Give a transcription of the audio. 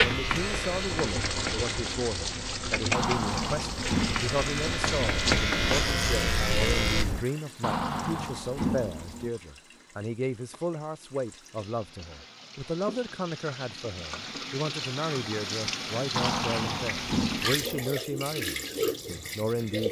When the king saw the woman who was before him, that he had been requested, he thought he never saw or indeed dream of night creature so fair as Deirdre, and he gave his full heart's weight of love to her. With the love that Connachar had for her, he wanted to marry Deirdre right out there and then. Will she marry him? Nor indeed